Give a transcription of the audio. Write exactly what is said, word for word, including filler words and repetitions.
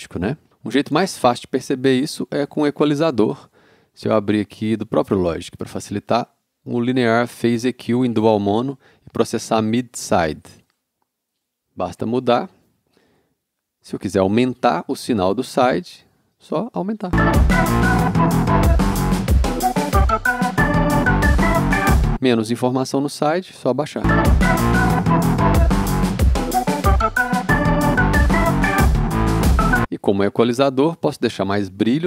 né? Um jeito mais fácil de perceber isso é com o equalizador. Se eu abrir aqui do próprio Logic para facilitar, o Linear Phase E Q em Dual Mono e processar Mid-Side. Basta mudar. Se eu quiser aumentar o sinal do side, só aumentar. Menos informação no side, só baixar. E como equalizador, posso deixar mais brilho